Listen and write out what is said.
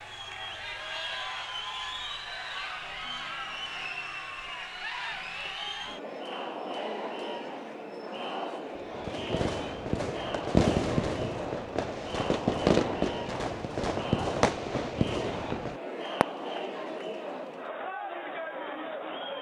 (no speech)